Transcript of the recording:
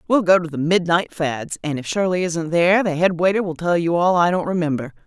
We'll go to the midnight fads, and if Shirley isn't there, the head waiter will tell you all I don't remember.